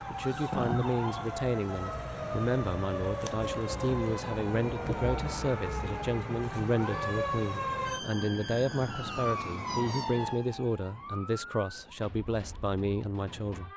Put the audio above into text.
But should you find the means of retaining them, remember, my lord, that I shall esteem you as having rendered the greatest service that a gentleman can render to a queen. And in the day of my prosperity, he who brings me this order and this cross shall be blessed by me and my children."